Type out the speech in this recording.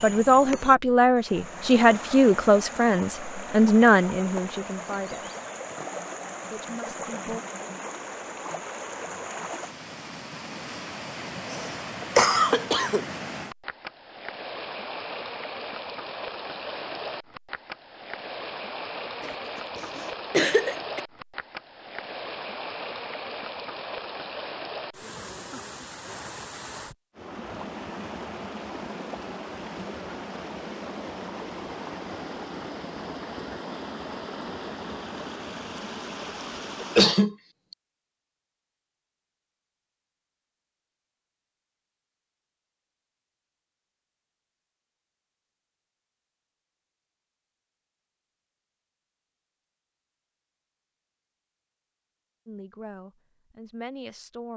But with all her popularity, she had few close friends, and none in whom she confided. Which must be both. Grow, and many a storm